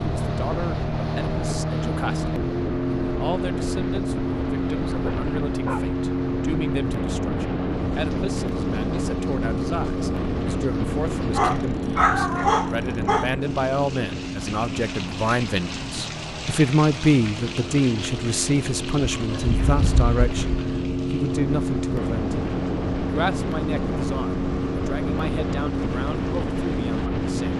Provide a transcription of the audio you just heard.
was the daughter of Oedipus and Jocasta. All their descendants were the victims of an unrelenting fate, dooming them to destruction. Oedipus, in his madness, had torn out his eyes, and was driven forth from his kingdom of Thebes, dreaded and abandoned by all men as an object of divine vengeance. If it might be that the dean should receive his punishment in that direction, he would do nothing to prevent it. He grasped my neck with his arm, and dragging my head down to the ground, overthrew me on my descent.